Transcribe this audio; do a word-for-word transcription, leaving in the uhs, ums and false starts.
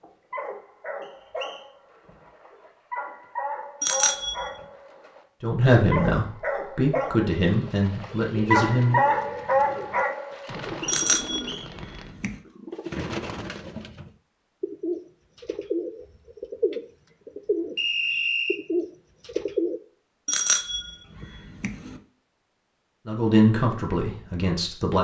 Don't have him now. Be good to him, and let me visit him. Snuggled in comfortably against the black